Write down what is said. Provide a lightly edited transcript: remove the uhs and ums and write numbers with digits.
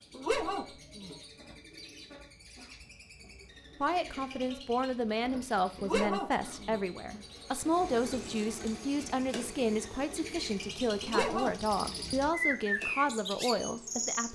Quiet confidence born of the man himself was manifest everywhere. A small dose of juice infused under the skin is quite sufficient to kill a cat or a dog. We also give cod liver oil, as the